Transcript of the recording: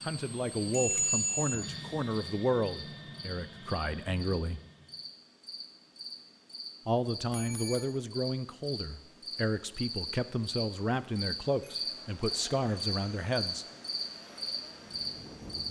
Hunted like a wolf from corner to corner of the world, Eric cried angrily. All the time, the weather was growing colder. Eric's people kept themselves wrapped in their cloaks and put scarves around their heads.